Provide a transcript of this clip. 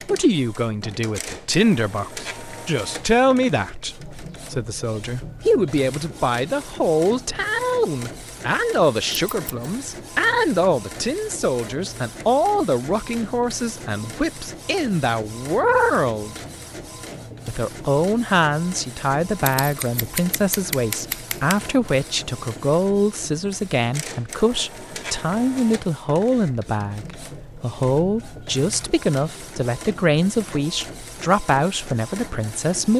What are you going to do with the tinderbox? Just tell me that, said the soldier. You would be able to buy the whole town, and all the sugar plums, and all the tin soldiers, and all the rocking horses and whips in the world. With her own hands, she tied the bag round the princess's waist, after which she took her gold scissors again and cut a tiny little hole in the bag. A hole just big enough to let the grains of wheat drop out whenever the princess moved.